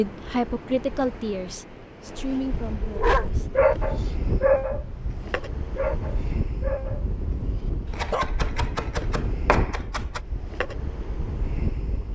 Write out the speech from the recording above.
hypocritical tears streaming from her eyes.